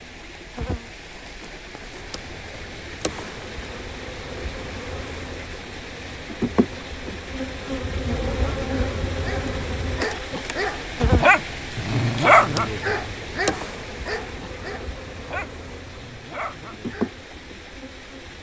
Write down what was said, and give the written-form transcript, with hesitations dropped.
Hello.